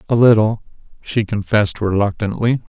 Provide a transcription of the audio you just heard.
"A little," she confessed reluctantly.